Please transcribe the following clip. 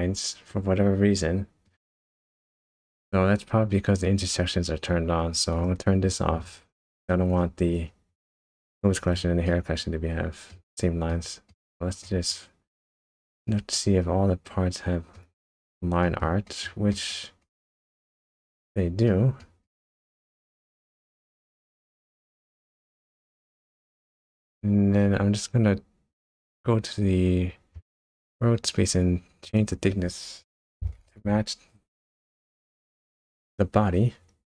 for whatever reason. So that's probably because the intersections are turned on. So I'm going to turn this off. I don't want the nose collection and the hair collection to have same lines. Let's just look to see if all the parts have line art, which they do. And then I'm just going to go to the road space and change the thickness to match the body.